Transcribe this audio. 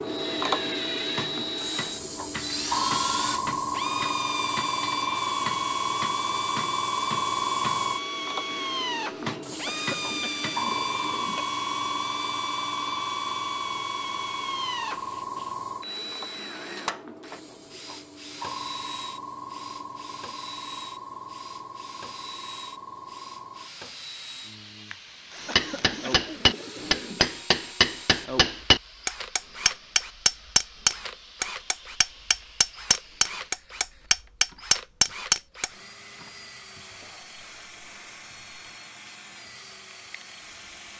(no speech)